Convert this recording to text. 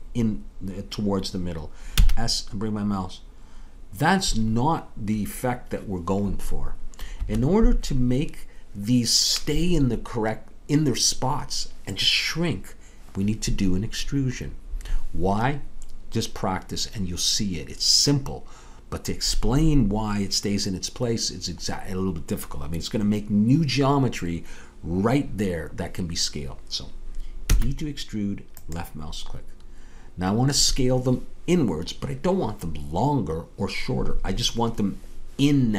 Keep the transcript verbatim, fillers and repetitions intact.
in the, towards the middle. S, bring my mouse. That's not the effect that we're going for. In order to make these stay in the correct, in their spots and just shrink, we need to do an extrusion. Why? Just practice and you'll see it. It's simple. But to explain why it stays in its place is exactly a little bit difficult. I mean, it's going to make new geometry right there that can be scaled. So E to extrude, left mouse click. Now I want to scale them inwards, but I don't want them longer or shorter. I just want them in now.